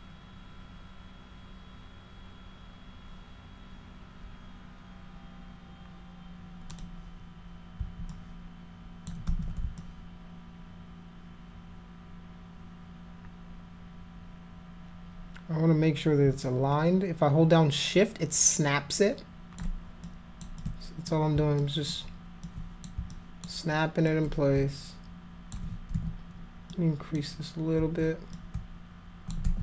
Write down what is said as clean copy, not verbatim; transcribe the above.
I want to make sure that it's aligned. If I hold down shift, it snaps it. So that's all I'm doing. I'm just snapping it in place. Let me increase this a little bit.